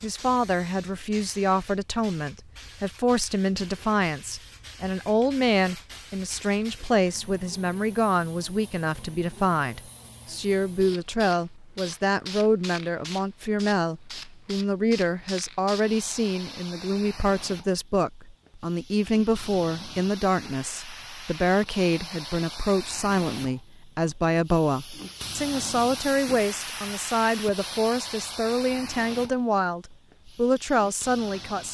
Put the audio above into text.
His father had refused the offered atonement, had forced him into defiance, and an old man in a strange place with his memory gone was weak enough to be defied. Sieur Boulatruelle was that road-mender of Montfermeil whom the reader has already seen in the gloomy parts of this book. On the evening before, in the darkness, the barricade had been approached silently, as by a boa. Crossing the solitary waste on the side where the forest is thoroughly entangled and wild, Boulatruelle suddenly caught